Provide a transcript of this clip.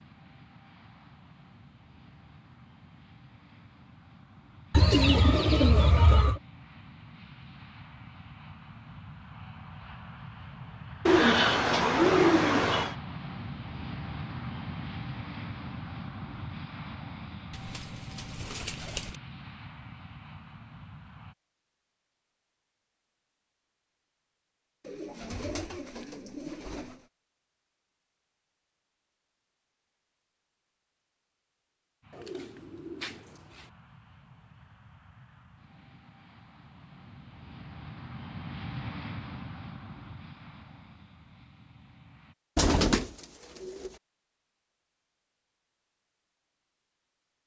(no speech)